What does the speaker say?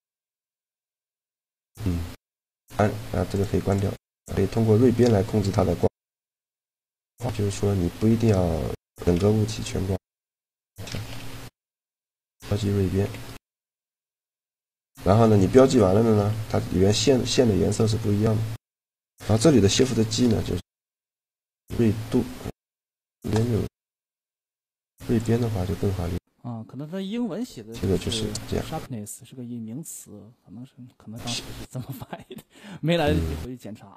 那这个可以关掉，可以通过锐边来控制它的光。就是说你不一定要整个物体全光，标记锐边。然后呢，你标记完了呢，它里面线的颜色是不一样的。然后这里的 Shift G 呢，就是锐度，锐边的话就更华丽。可能它英文写的这个就是这样 ，sharpness 是个名词，可能当时是这么翻译的，没来得及回去检查。